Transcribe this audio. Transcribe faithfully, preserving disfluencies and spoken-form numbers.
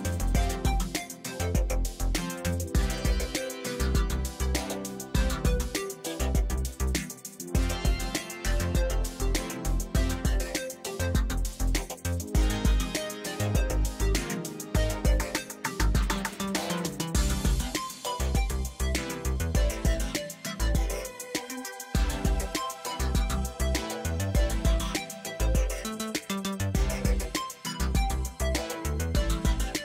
(no speech)